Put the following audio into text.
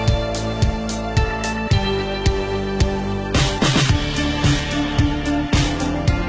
(no speech)